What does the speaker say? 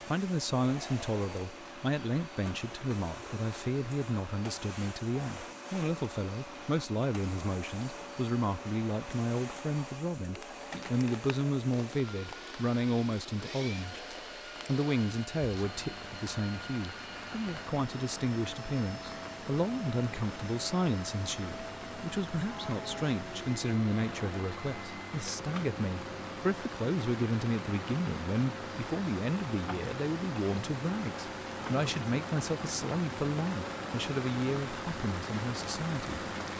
Finding the silence intolerable, I at length ventured to remark that I feared he had not understood me to the end. The little fellow, most lively in his motions, was remarkably like my old friend the robin, only the bosom was more vivid, running almost into orange, and the wings and tail were tipped with the same hue, giving it quite a distinguished appearance. A long and uncomfortable silence ensued, which was perhaps not strange, considering the nature of the request. This staggered me, for if the clothes were given to me at the beginning, then before the end of the year they would be worn to rags, and I should make myself a slave for life, instead of a year of happiness in her society.